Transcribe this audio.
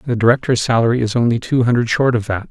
The director's salary is only 200 short of that.